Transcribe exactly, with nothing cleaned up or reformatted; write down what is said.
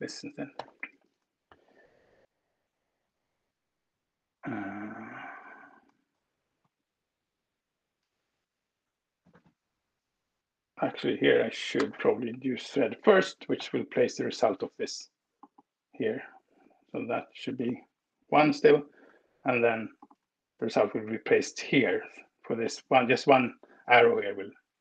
bestens then. Uh, actually, here I should probably use thread first, which will place the result of this here. So that should be one still, and then the result will be placed here for this one. Just one arrow here will